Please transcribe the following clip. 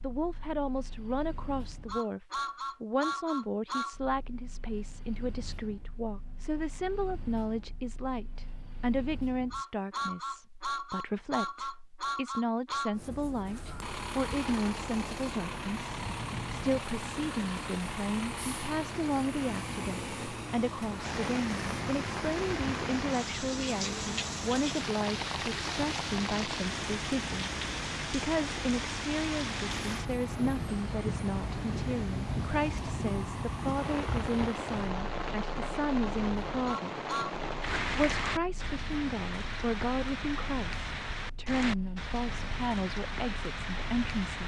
The wolf had almost run across the wharf. Once on board, he slackened his pace into a discreet walk. So the symbol of knowledge is light, and of ignorance darkness. But reflect, is knowledge sensible light, or ignorance sensible darkness? Still proceeding within plain, he passed along the afterdeck, and across the gangway. In explaining these intellectual realities, one is obliged to express them by sensible figures, because in exterior existence there is nothing that is not material. Christ says the Father is in the Son, and the Son is in the Father. Was Christ within God, or God within Christ? Turning on false panels were exits and entrances.